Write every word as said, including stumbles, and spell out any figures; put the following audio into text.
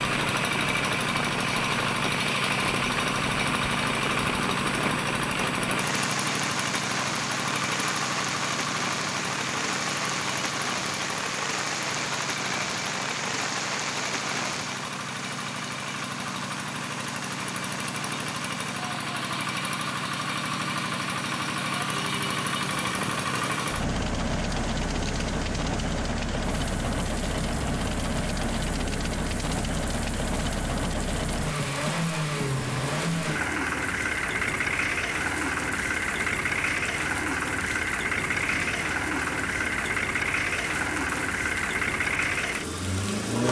(no speech)